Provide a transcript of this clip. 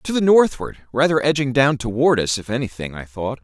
To the northward, rather edging down toward us if anything, I thought.